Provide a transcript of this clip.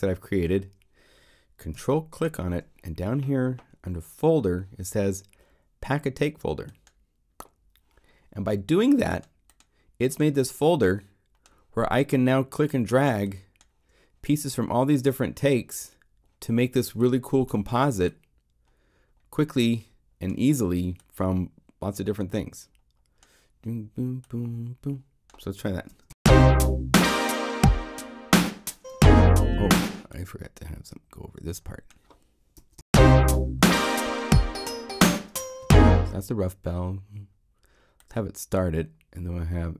that I've created, control click on it, and down here under folder it says pack-a-take folder. And by doing that, it's made this folder where I can now click and drag pieces from all these different takes to make this really cool composite quickly and easily from lots of different things. Boom, boom, boom, boom. So let's try that. Oh, I forgot to have some go over this part. So that's the rough bell. Let's have it started, and then we'll have